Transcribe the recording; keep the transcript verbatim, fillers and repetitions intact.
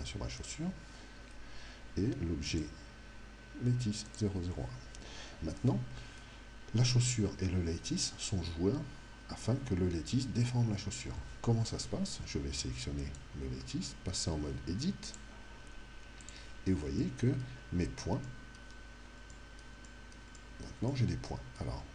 sur ma chaussure, et l'objet Laytis zéro zéro un. Maintenant, la chaussure et le Laytis sont joints afin que le Laytis déforme la chaussure. Comment ça se passe? Je vais sélectionner le Laytis, passer en mode Edit, et vous voyez que mes points, maintenant j'ai des points. Alors,